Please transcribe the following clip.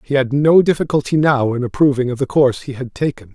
He had no difficulty now in approving of the course he had taken.